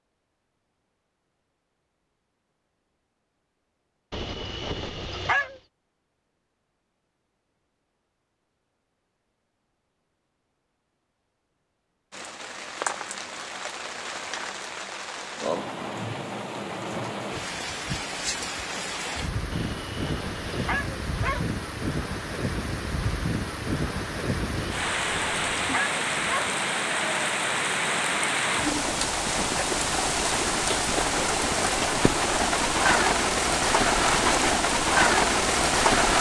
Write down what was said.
(no speech)